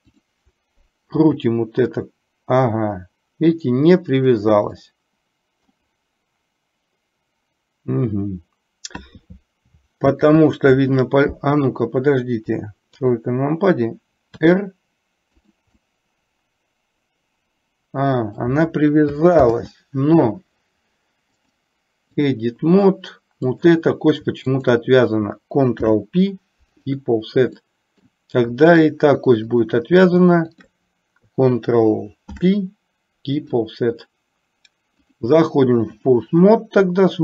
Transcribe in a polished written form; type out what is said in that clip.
Крутим вот это. Ага. Видите, не привязалось. Угу. Потому что видно... А ну-ка, подождите. Тройка на лампаде. R. Она привязалась. Но Edit Mode. Вот эта кость почему-то отвязана. Ctrl-P и Offset. Когда и та кость будет отвязана. Ctrl-P и Offset. Заходим в Pulse Mode тогда.